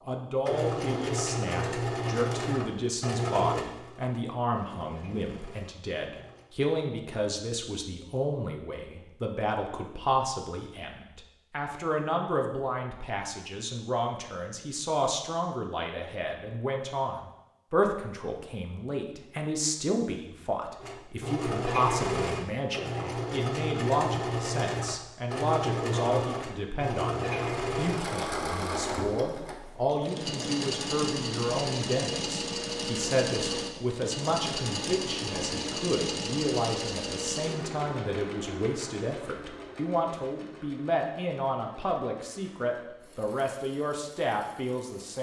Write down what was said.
A dull, hideous snap jerked through the Dissen's body, and the arm hung limp and dead, killing because this was the only way the battle could possibly end. After a number of blind passages and wrong turns, he saw a stronger light ahead and went on. Birth control came late and is still being fought. If you can possibly imagine, it made logical sense, and logic was all he could depend on now. You can't win this war. All you can do is hurry your own dens. He said this with as much conviction as he could, realizing at the same time that it was wasted effort. You want to be let in on a public secret, the rest of your staff feels the same.